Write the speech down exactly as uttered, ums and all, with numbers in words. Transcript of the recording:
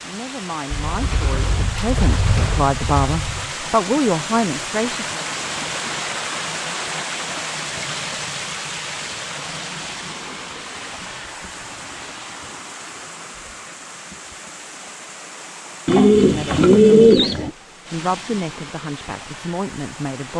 Never mind my stories to the peasant, replied the barber, but will your highness graciously... and rubbed the neck of the hunchback with some ointment made of